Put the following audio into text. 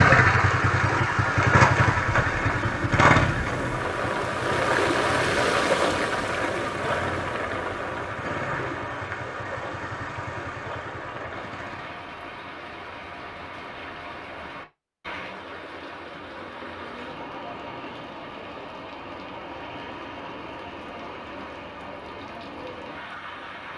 (no speech)